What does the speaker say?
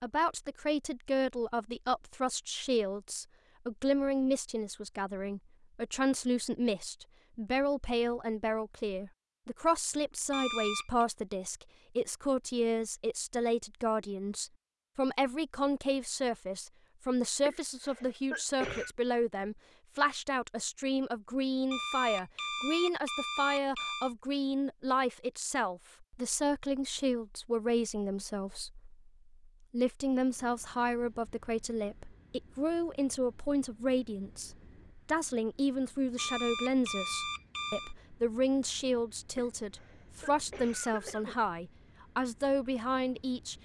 About the cratered girdle of the upthrust shields, a glimmering mistiness was gathering, a translucent mist, beryl pale and beryl clear. The cross slipped sideways past the disk, its courtiers, its stellated guardians. From every concave surface, from the surfaces of the huge circlets below them, flashed out a stream of green fire, green as the fire of green life itself. The circling shields were raising themselves, lifting themselves higher above the crater lip. It grew into a point of radiance, dazzling even through the shadowed lenses. The ringed shields tilted, thrust themselves on high, as though behind each